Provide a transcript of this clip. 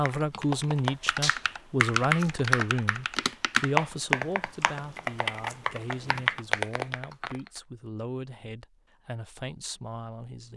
Avra Kuzminichna was running to her room. The officer walked about the yard, gazing at his worn-out boots with lowered head and a faint smile on his lips.